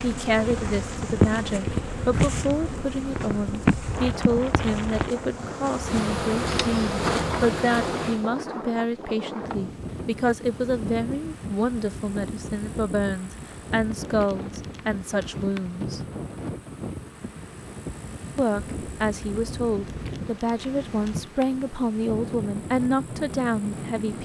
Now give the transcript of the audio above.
He carried this to the Badger, but before putting it on, he told him that it would cause him great pain, but that he must bear it patiently, because it was a very wonderful medicine for burns and scalds and such wounds. Work, as he was told, the Badger at once sprang upon the old woman and knocked her down with heavy